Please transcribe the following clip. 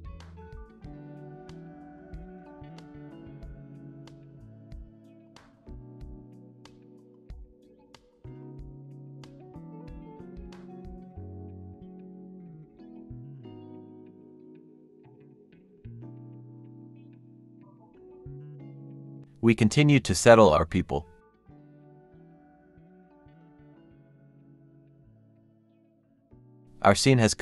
We continued to settle our people. Our scene has